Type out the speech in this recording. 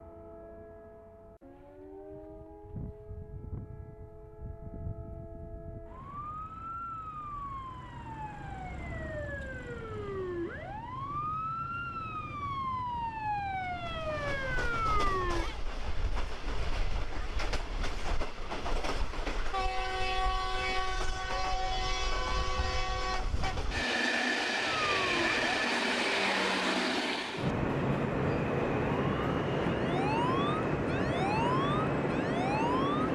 (no speech)